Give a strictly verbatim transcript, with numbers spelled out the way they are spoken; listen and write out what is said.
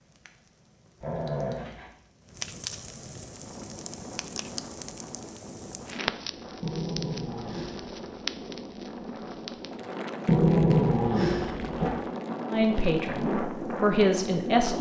Patron for his inestimable